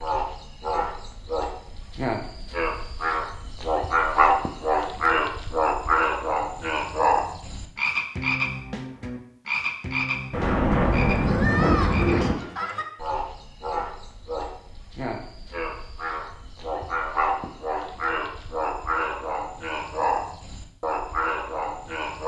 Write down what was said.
(no speech)